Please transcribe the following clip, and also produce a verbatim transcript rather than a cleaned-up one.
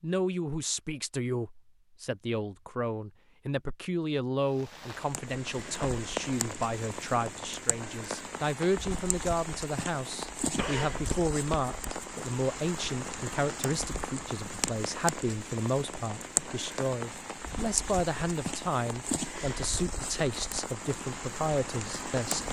"Know you who speaks to you?" said the old crone, in the peculiar low and confidential tone assumed by her tribe to strangers. Diverging from the garden to the house, we have before remarked that the more ancient and characteristic features of the place had been, for the most part, destroyed, less by the hand of time than to suit the tastes of different proprietors. Thus,